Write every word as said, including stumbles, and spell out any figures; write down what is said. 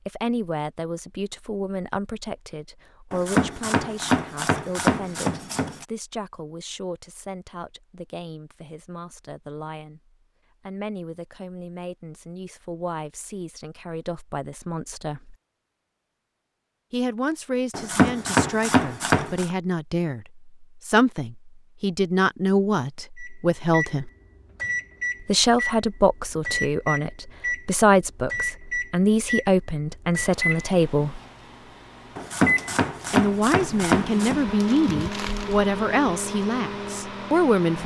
If anywhere there was a beautiful woman unprotected, or a rich plantation house ill-defended, this jackal was sure to scent out the game for his master, the lion. And many were the comely maidens and youthful wives seized and carried off by this monster. He had once raised his hand to strike her, but he had not dared. Something, he did not know what, withheld him. The shelf had a box or two on it, besides books, and these he opened and set on the table. And the wise man can never be needy, whatever else he lacks. Poor women